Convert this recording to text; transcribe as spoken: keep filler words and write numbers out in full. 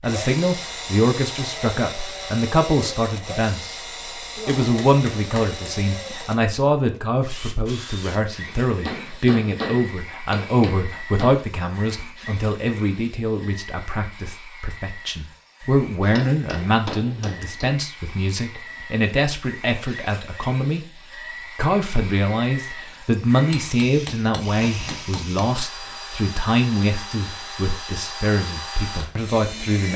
As a signal, the orchestra struck up, and the couple started to dance. It was a wonderfully colourful scene, and I saw that Garth proposed to rehearse it thoroughly, doing it over and over without the cameras until every detail reached a practiced perfection. Where Werner and Manton had dispensed with music in a desperate effort at economy, Garth had realised that money saved in that way was lost through time wasted with dispirited people. Out through the